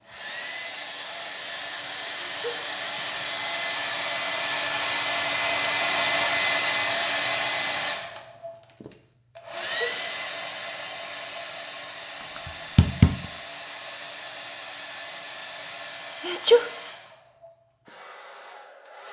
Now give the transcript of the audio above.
Acuh.